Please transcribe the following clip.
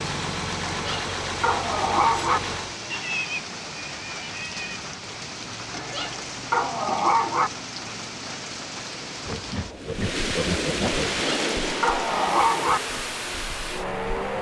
(no speech)